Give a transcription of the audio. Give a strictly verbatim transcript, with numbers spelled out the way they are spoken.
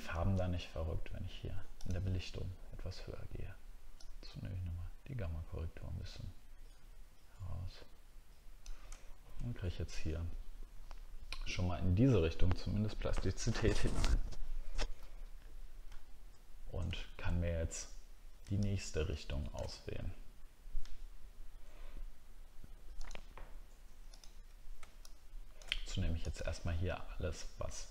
Farben da nicht verrückt, wenn ich hier in der Belichtung etwas höher gehe. Dazu nehme ich nochmal die Gamma-Korrektur ein bisschen heraus. Und kriege ich jetzt hier schon mal in diese Richtung zumindest Plastizität hinein. Und kann mir jetzt die nächste Richtung auswählen. Dazu nehme ich jetzt erstmal hier alles, was